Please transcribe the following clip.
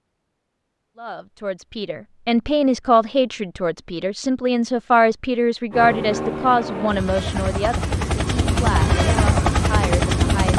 love towards Peter, and pain is called hatred towards Peter simply insofar as Peter is regarded as the cause of one emotion or the other.